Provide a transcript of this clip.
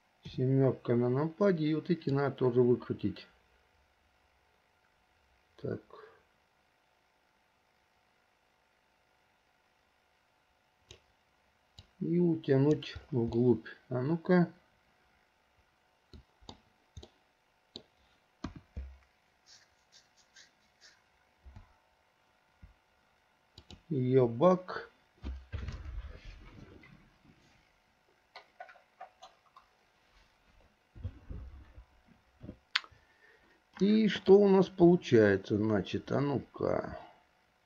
Семерка на нападе. И вот эти надо тоже выкрутить. Так. И утянуть вглубь. А ну-ка. Ёбак. И что у нас получается? Значит, а ну-ка.